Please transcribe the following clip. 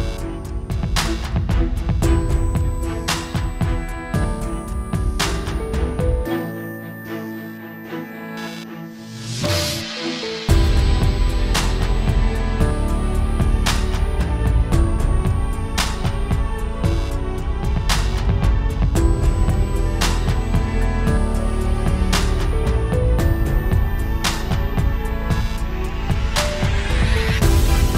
(no speech)